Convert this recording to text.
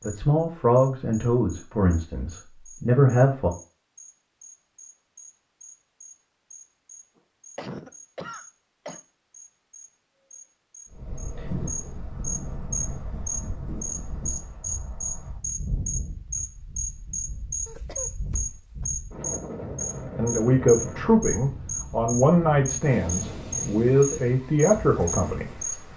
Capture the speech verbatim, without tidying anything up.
But small frogs and toads, for instance, never have fallen. And a week of trooping on one-night stands with a theatrical company.